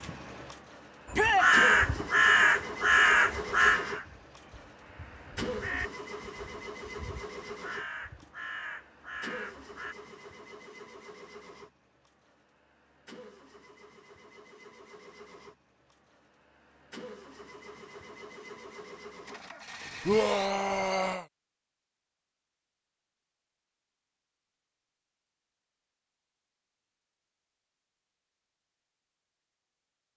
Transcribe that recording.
(no speech)